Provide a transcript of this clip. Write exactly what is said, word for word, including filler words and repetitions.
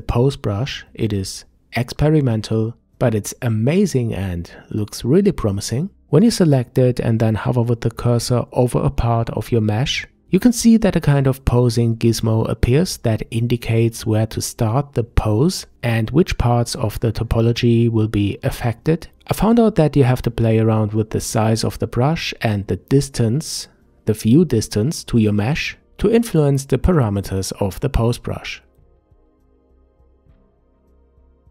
pose brush. It is experimental, but it's amazing and looks really promising. When you select it and then hover with the cursor over a part of your mesh, you can see that a kind of posing gizmo appears that indicates where to start the pose and which parts of the topology will be affected. I found out that you have to play around with the size of the brush and the distance, the view distance to your mesh, to influence the parameters of the pose brush.